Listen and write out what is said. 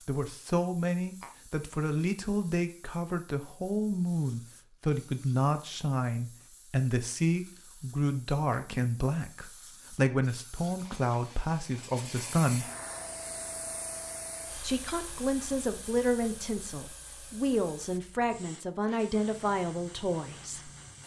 There were so many that for a little they covered the whole moon so it could not shine, and the sea grew dark and black, like when a storm cloud passes over the sun. She caught glimpses of glitter and tinsel, wheels and fragments of unidentifiable toys.